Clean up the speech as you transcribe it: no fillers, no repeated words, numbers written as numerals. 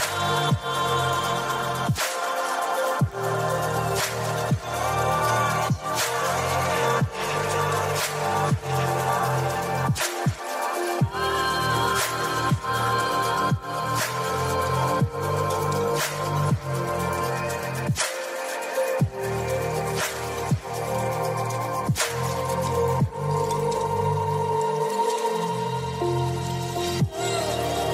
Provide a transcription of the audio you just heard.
(no speech)